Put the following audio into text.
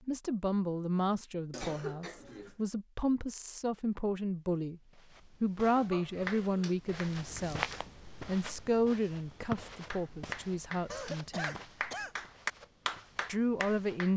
Mr. Bumble, the master of the poorhouse, was a pompous, self-important bully who browbeat everyone weaker than himself and scolded and cuffed the paupers to his heart's content. Drew Oliver in